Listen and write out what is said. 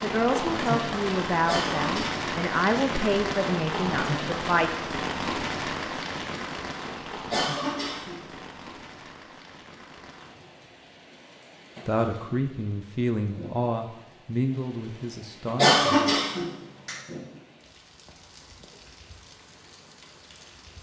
The girls will help you about them, and I will pay for the making up, replied Without a creeping feeling of awe mingled with his astonishment.